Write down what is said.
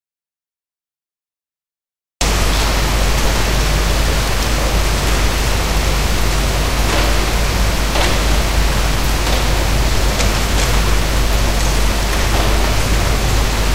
(no speech)